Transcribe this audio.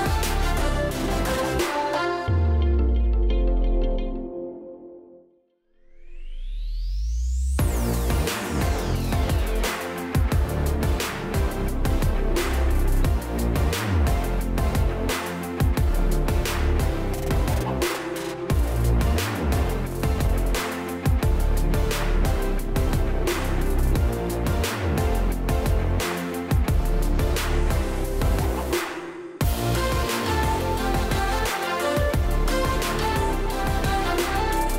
(no speech)